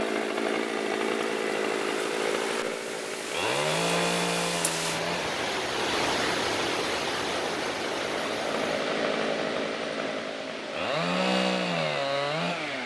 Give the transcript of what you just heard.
(no speech)